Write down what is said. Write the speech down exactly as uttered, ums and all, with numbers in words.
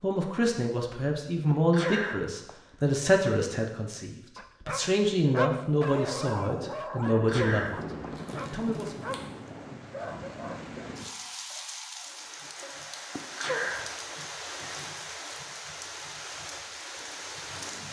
form of christening was perhaps even more ludicrous than the satirist had conceived. But strangely enough, nobody saw it and nobody laughed. Tommy was...